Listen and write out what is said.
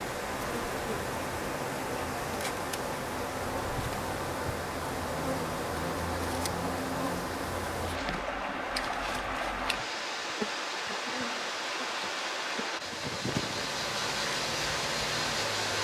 (no speech)